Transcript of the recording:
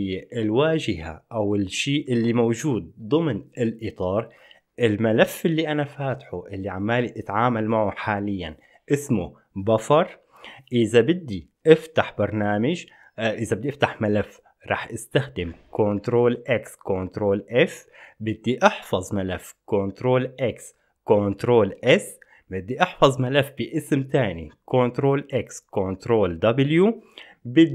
الواجهة أو الشيء اللي موجود ضمن الإطار. الملف اللي أنا فاتحه اللي عمالي اتعامل معه حاليا اسمه بفر. إذا بدي افتح برنامج، إذا بدي افتح ملف راح استخدم كنترول اكس كنترول اف. بدي احفظ ملف كنترول اكس كنترول اس. بدي احفظ ملف باسم تاني كنترول اكس كنترول دبليو.